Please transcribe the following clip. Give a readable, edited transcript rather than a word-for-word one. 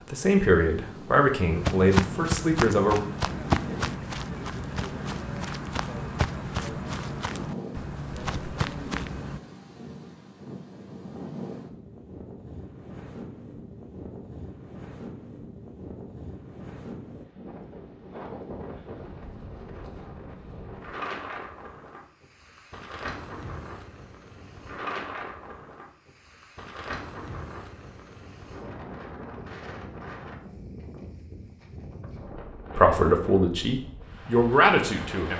the same period barbicane laid the first sleepers of a proffered a folded sheet. Your gratitude to him